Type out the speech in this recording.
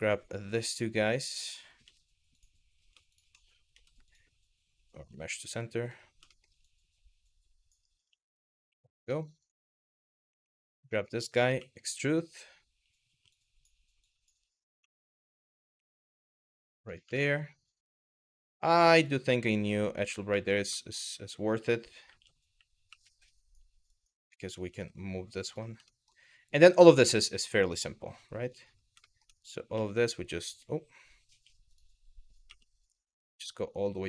grab these two guys, or mesh to center. Go. Grab this guy, extrude. Right there. I do think a new edge loop right there is worth it, because we can move this one. And then all of this is fairly simple, right? So all of this, we just go all the way